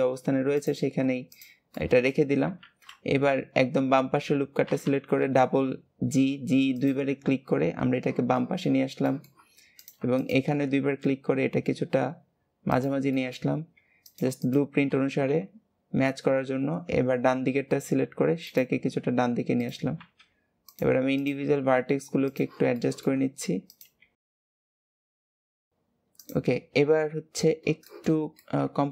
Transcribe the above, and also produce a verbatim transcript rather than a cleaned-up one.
অবস্থানে রয়েছে সেখানেই এটা রেখে দিলাম। এবার একদম বাম পাশে লুপ কাটটা সিলেক্ট করে ডাবল জি জি দুইবারে ক্লিক করে আমরা এটাকে বাম পাশে নিয়ে আসলাম এবং এখানে দুইবার ক্লিক করে এটা কিছুটা মাঝামাঝি নিয়ে আসলাম জাস্ট ব্লু প্রিন্ট অনুসারে ম্যাচ করার জন্য। এবার ডান দিকেরটা সিলেক্ট করে সেটাকে কিছুটা ডান দিকে নিয়ে আসলাম। এবার আমি ইন্ডিভিজুয়াল ভার্টেক্সগুলোকে একটু অ্যাডজাস্ট করে নিচ্ছি। ওকে, এবার হচ্ছে একটু